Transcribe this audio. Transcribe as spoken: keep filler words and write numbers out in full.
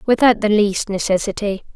without the least necessity.